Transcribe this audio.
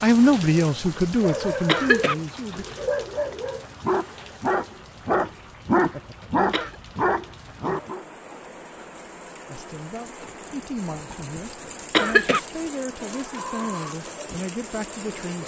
I have nobody else who could do it so completely as you do. I still about 18 miles from here, and I shall stay there till this is done over, and I get back to the train